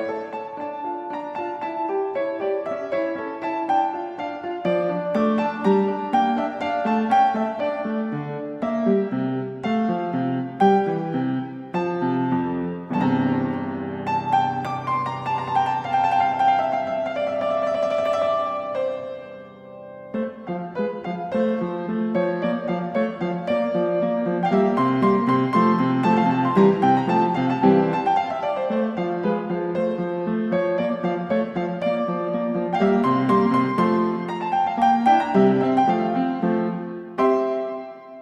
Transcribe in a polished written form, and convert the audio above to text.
(no speech)